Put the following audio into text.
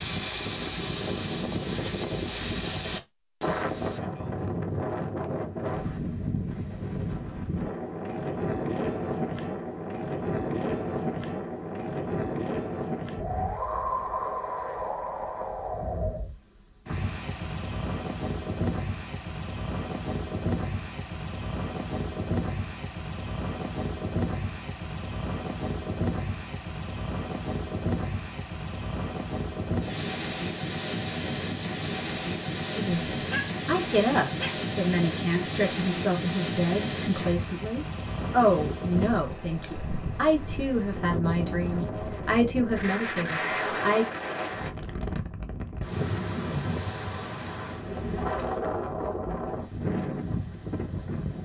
Get up, said Manycam, stretching himself in his bed complacently. Oh, no, thank you. I too have had my dream. I too have meditated.